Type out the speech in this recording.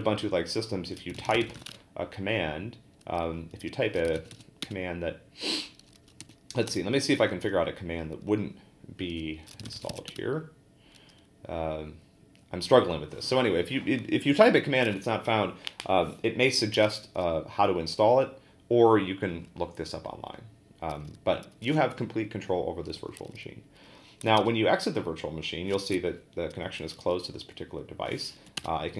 Ubuntu-like systems, if you type a command, that, let's see, let me see if I can figure out a command that wouldn't be installed here. I'm struggling with this. So anyway, if you type a command and it's not found, it may suggest how to install it, or you can look this up online. But you have complete control over this virtual machine. Now, when you exit the virtual machine, you'll see that the connection is closed to this particular device. It